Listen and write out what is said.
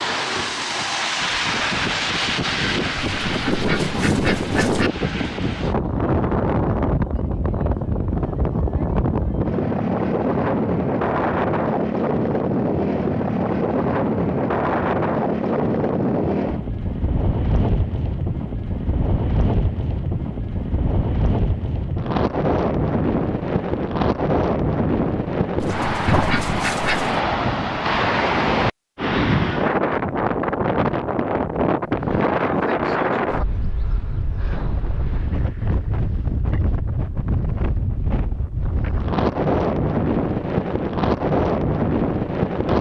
(no speech)